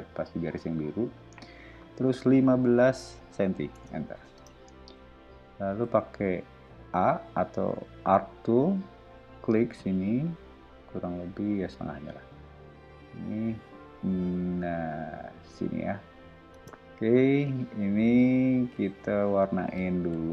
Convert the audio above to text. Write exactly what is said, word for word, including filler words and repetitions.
pas di garis yang biru, terus lima belas sentimeter, enter. Lalu pakai A atau Arc Tool, klik sini, kurang lebih ya setengahnya lah. Ini, nah sini ya. Oke, ini kita warnain dulu.